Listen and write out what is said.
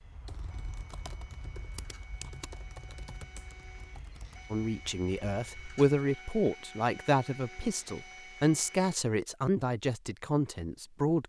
On reaching the Earth with a report like that of a pistol and scatter its undigested contents broadcast.